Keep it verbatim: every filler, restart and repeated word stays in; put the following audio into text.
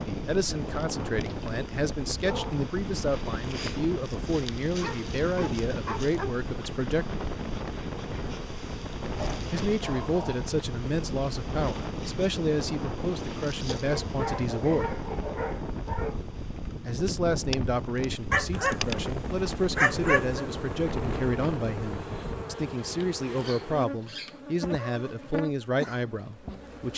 The Edison concentrating plant has been sketched in the briefest outline with the view of affording merely a bare idea of the great work of its projector. His nature revolted at such an immense loss of power, especially as he proposed the crushing of vast quantities of ore. As this last named operation precedes the crushing, let us first consider it as it was projected and carried on by him. Thinking seriously over a problem, he is in the habit of pulling his right eyebrow, which